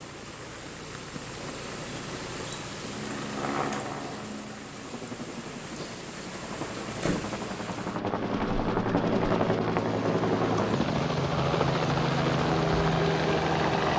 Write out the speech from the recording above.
(no speech)